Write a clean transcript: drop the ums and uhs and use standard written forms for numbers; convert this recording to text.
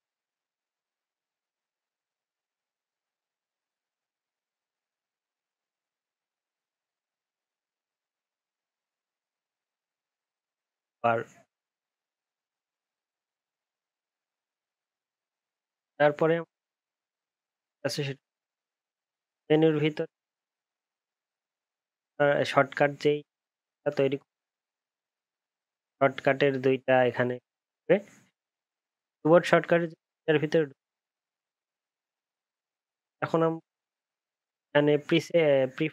আর তারপরে আছে মেনুর ভিতর শর্টকাট যেই তৈরি শর্টকাটের 2টা এখানে কিবোর্ড শর্টকাটের ভিতর এখন আমরা এখানে